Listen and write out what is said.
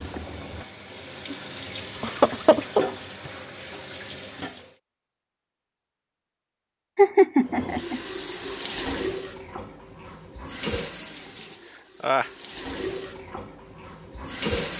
Ah,